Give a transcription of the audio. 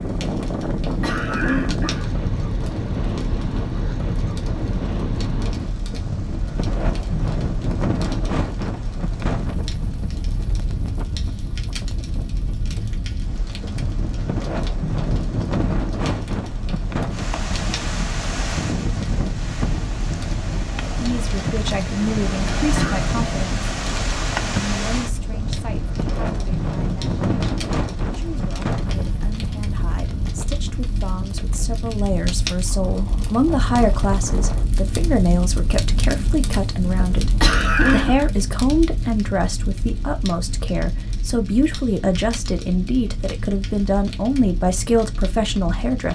Which I could move increased my confidence. And many strange sights captivated my imagination. Shoes were often made of untanned hide, stitched with thongs with several layers for a sole. Among the higher classes, the fingernails were kept carefully cut and rounded. The hair is combed and dressed with the utmost care, so beautifully adjusted indeed that it could have been done only by skilled professional hairdressers.